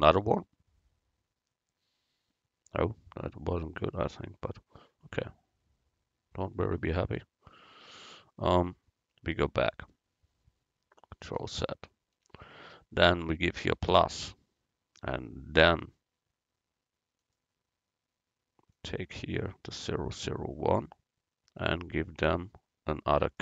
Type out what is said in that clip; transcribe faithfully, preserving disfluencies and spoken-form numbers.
Not a one. Oh, that wasn't good, I think, but okay. Don't worry, be happy. Um, we go back. Control Z. Then we give here plus. And then take here the zero zero one and give them another